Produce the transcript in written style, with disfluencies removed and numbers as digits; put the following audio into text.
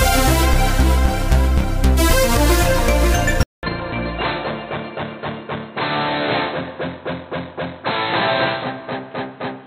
(no speech)